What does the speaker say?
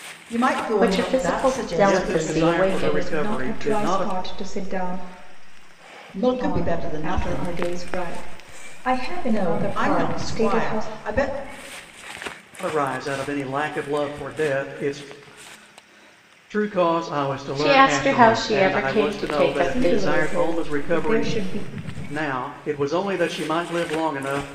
You might go but your physical delicacy awakens. Not a dry spot to sit down. Milk could be better than after our day's ride. I happen to know that I'm quiet. I bet arise out of any lack of love for death. Its true cause I was to learn. She asked her how she ever came to take up the desired home was recovering. Now it was only that she might live long enough